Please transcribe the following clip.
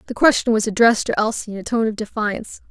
The question was addressed to Elsie in a tone of defiance.